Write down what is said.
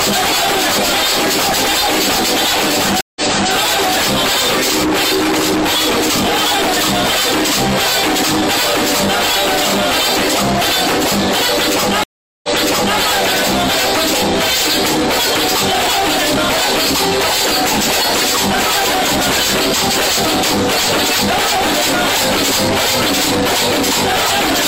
(no speech)